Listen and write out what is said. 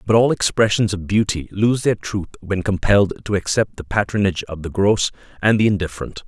But all expressions of beauty lose their truth when compelled to accept the patronage of the gross and the indifferent.